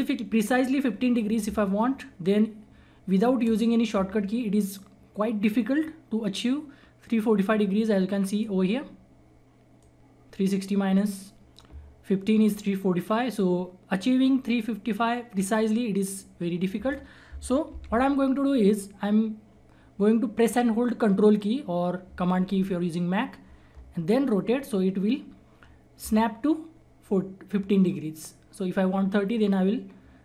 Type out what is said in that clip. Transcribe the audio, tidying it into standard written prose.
precisely 15 degrees if I want, then without using any shortcut key, it is quite difficult to achieve 345 degrees. As you can see over here, 360 minus 15 is 345. So achieving 355 precisely, it is very difficult. So what I'm going to do is I'm going to press and hold control key or command key if you're using Mac, and then rotate, so it will snap to 15 degrees. So if I want 30, then I will